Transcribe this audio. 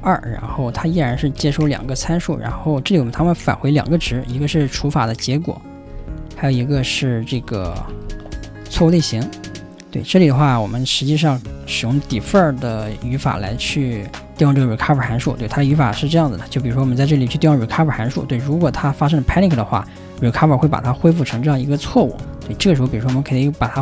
2，然后它依然是接收2个参数，然后这里它们返回2个值，一个是除法的结果，还有一个是这个错误类型。对，这里的话，我们实际上使用 defer 的语法来去调用这个 recover 函数。对，它的语法是这样子的，就比如说我们在这里去调用 recover 函数，对，如果它发生了 panic 的话 ，recover 会把它恢复成这样一个错误。对，这个时候，比如说我们可以把它